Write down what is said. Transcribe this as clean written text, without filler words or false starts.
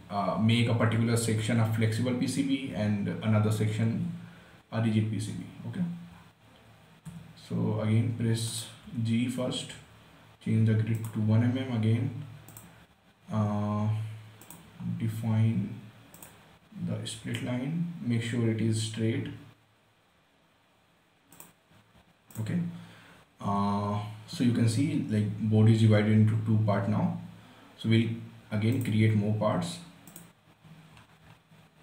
make a particular section a flexible PCB and another section a rigid PCB. Okay, so again press G first, change the grid to 1 mm again, define the split line, make sure it is straight. Okay, so you can see like board is divided into 2 parts now. So we'll again create more parts.